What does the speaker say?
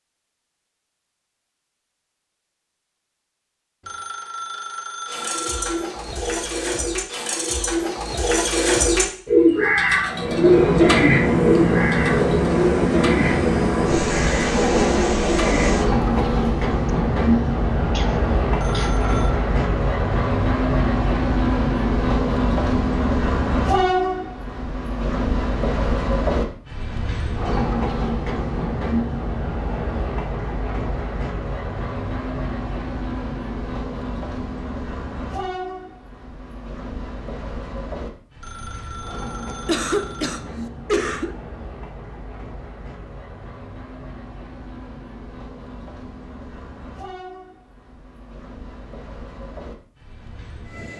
(no speech)